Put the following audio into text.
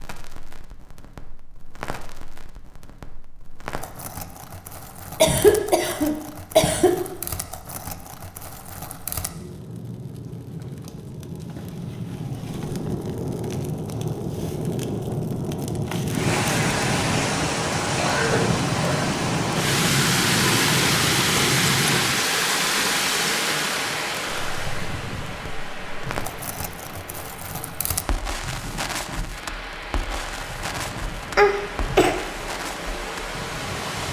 (no speech)